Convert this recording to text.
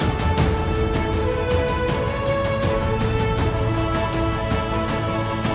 (no speech)